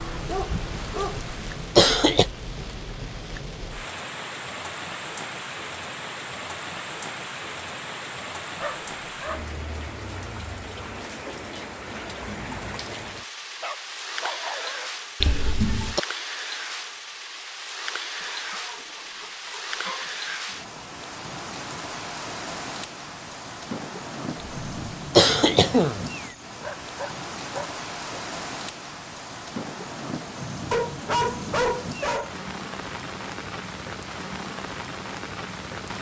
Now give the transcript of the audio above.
(no speech)